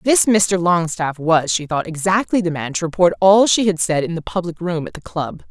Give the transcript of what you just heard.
This Mr. Longstaff was, she thought, exactly the man to report all she had said in the public room at the club.